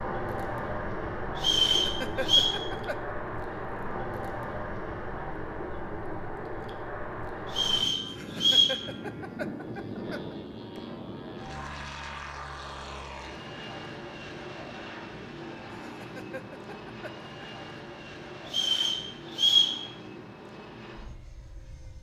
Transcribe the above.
(no speech)